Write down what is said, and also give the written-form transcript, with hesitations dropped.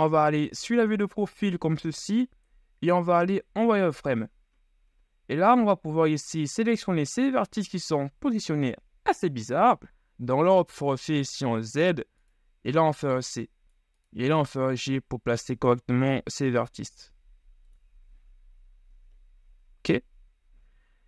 On va aller sur la vue de profil comme ceci et on va aller en wireframe. Et là, on va pouvoir ici sélectionner ces vertices qui sont positionnés assez bizarres. Dans l'ordre, on refait ici en Z et là on fait un C. Et là on fait un G pour placer correctement ces vertices. Ok.